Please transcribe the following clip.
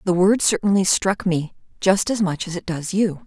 The word certainly struck me just as much as it does you.